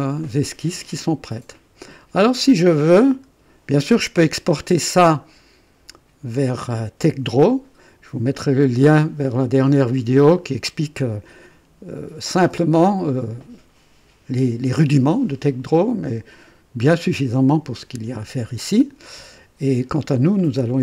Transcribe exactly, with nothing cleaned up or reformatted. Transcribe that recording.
esquisses qui sont prêtes. Alors si je veux, bien sûr je peux exporter ça vers euh, TechDraw. Je vous mettrai le lien vers la dernière vidéo qui explique euh, euh, simplement euh, les, les rudiments de TechDraw, mais bien suffisamment pour ce qu'il y a à faire ici. Et quant à nous, nous allons